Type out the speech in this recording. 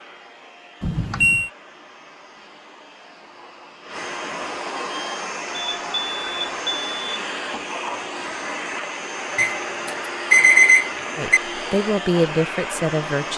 They will be a different set of virtues.